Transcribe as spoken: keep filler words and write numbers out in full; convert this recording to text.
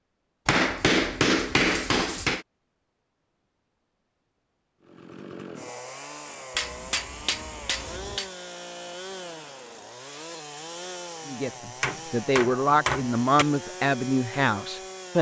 Get them that they were locked in the Monmouth Avenue house.